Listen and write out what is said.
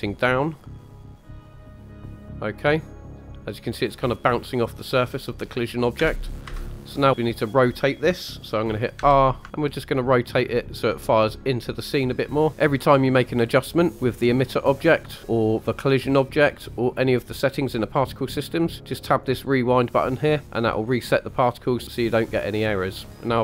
down. Okay, as you can see, it's kind of bouncing off the surface of the collision object. So now we need to rotate this. So I'm going to hit R, and we're just going to rotate it so it fires into the scene a bit more. Every time you make an adjustment with the emitter object or the collision object or any of the settings in the particle systems, just tap this rewind button here, and that will reset the particles so you don't get any errors. Now